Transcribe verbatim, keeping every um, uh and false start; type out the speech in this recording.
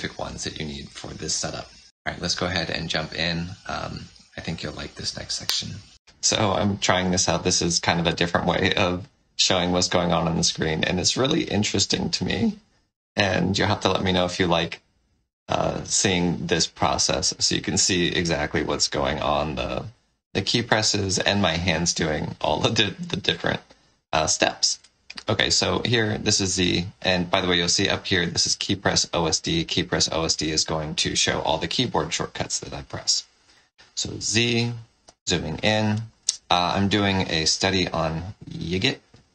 specific ones that you need for this setup. All right, let's go ahead and jump in. Um, I think you'll like this next section. So I'm trying this out. This is kind of a different way of showing what's going on on the screen, and it's really interesting to me. And you'll have to let me know if you like uh, seeing this process, so you can see exactly what's going on, the the key presses and my hands doing all of the, the different uh, steps. Okay, so here, this is the, and by the way, you'll see up here, this is key press O S D. Key press O S D is going to show all the keyboard shortcuts that I press. So Z, zooming in, uh, I'm doing a study on Yigit.